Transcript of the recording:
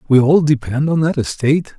We all depend on that estate.